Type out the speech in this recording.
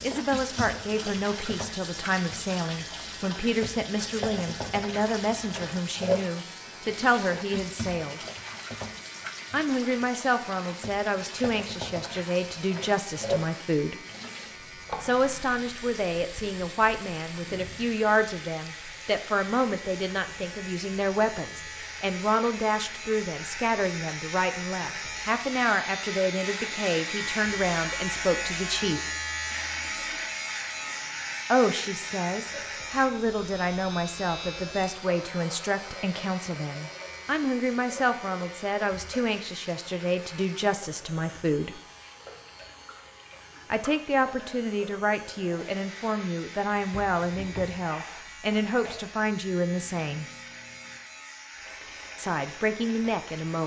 Isabella's heart gave her no peace till the time of sailing, when Peter sent Mr. Williams and another messenger whom she knew, to tell her he had sailed. "I'm hungry myself," Ronald said. "I was too anxious yesterday to do justice to my food." So astonished were they at seeing a white man within a few yards of them that for a moment they did not think of using their weapons, and Ronald dashed through them, scattering them to right and left. Half an hour after they had entered the cave he turned round and spoke to the chief. "Oh," she says, "how little did I know myself of the best way to instruct and counsel them." "I'm hungry myself," Ronald said. "I was too anxious yesterday to do justice to my food. I take the opportunity to write to you and inform you that I am well and in good health, and in hopes to find you in the same." Breaking the neck in a moment.